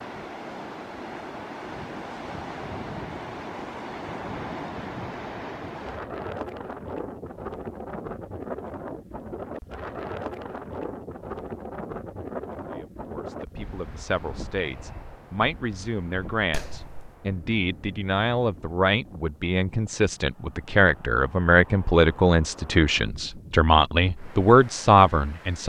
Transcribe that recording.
Of the several states might resume their grants. Indeed, the denial of the right would be inconsistent with the character of American political institutions. Dermotley, the words sovereign and